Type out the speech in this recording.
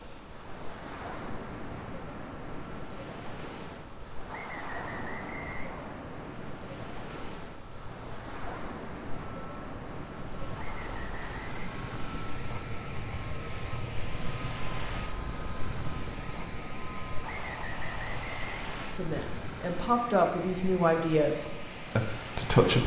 And popped up with these new ideas. To touch